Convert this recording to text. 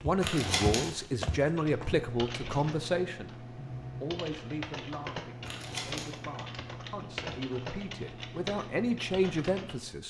One of his rules is generally applicable to conversation. Always leave him laughing. Say goodbye. Answer he repeated without any change of emphasis.